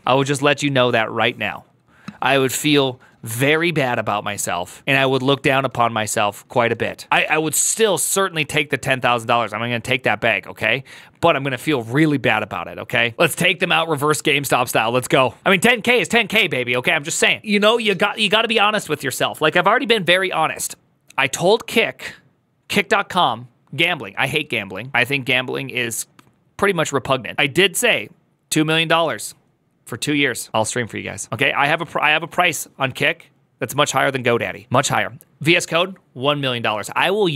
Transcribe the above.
I will just let you know that right now. I would feel very bad about myself, and I would look down upon myself quite a bit. I would still certainly take the $10,000. I'm going to take that bag, okay? But I'm going to feel really bad about it, okay? Let's take them out reverse GameStop style. Let's go. I mean, 10K is 10K, baby, okay? I'm just saying. You know, you got to be honest with yourself. Like, I've already been very honest. I told Kick.com, gambling. I hate gambling. I think gambling is pretty much repugnant. I did say $2 million. For 2 years, I'll stream for you guys. Okay, I have a price on Kick that's much higher than GoDaddy. Much higher. VS Code, $1 million. I will